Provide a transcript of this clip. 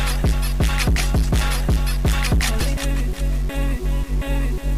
(no speech)